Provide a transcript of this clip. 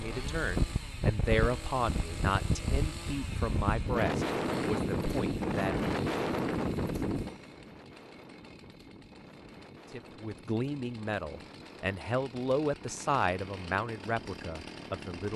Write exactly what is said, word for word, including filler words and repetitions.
me to turn, and there upon me, not ten feet from my breast, was the point of that needle, tipped with gleaming metal, and held low at the side of a mounted replica of the little